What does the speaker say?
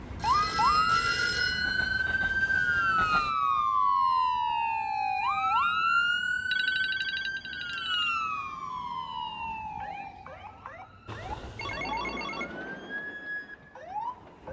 (no speech)